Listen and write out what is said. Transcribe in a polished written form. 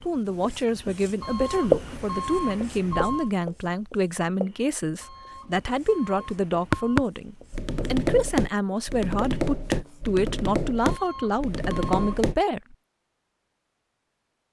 Soon the watchers were given a better look, for the two men came down the gangplank to examine cases that had been brought to the dock for loading. And Chris and Amos were hard put to it not to laugh out loud at the comical pair.